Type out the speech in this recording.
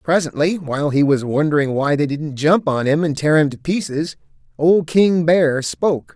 Presently, while he was wondering why they didn't jump on him and tear him to pieces, Old King Bear spoke.